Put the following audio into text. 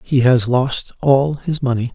He has lost all his money.